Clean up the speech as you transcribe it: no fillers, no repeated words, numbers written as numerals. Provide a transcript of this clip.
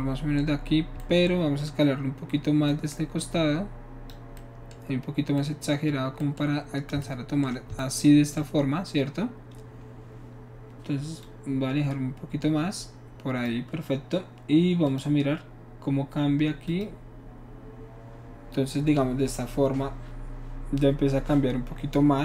más o menos de aquí, pero vamos a escalarlo un poquito más de este costado, un poquito más exagerado como para alcanzar a tomar así de esta forma, ¿cierto? Entonces voy a alejar un poquito más por ahí, perfecto, y vamos a mirar cómo cambia aquí. Entonces digamos de esta forma ya empieza a cambiar un poquito más.